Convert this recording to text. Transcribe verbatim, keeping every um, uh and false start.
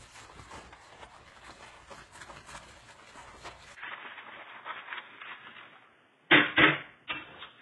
(no speech)